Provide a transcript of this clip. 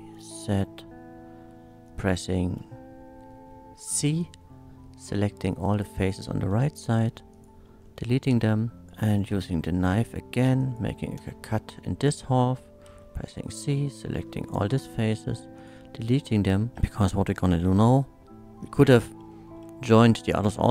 Z, pressing C, selecting all the faces on the right side, deleting them, and using the knife again, making a cut in this half, pressing C, selecting all these faces, deleting them, because what we're gonna do now, we could have joined the others